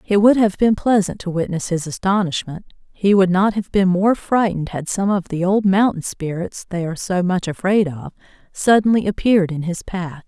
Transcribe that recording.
It would have been pleasant to witness his astonishment. He would not have been more frightened had some of the old mountain spirits they are so much afraid of suddenly appeared in his path.